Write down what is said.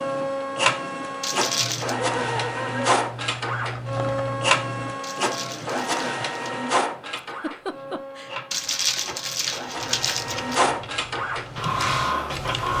(no speech)